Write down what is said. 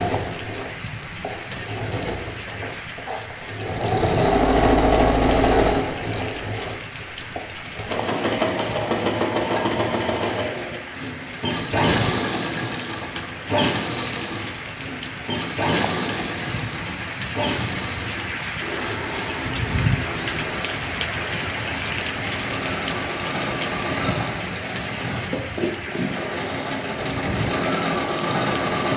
(no speech)